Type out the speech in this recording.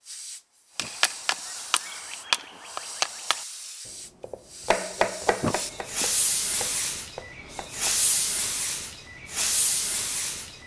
(no speech)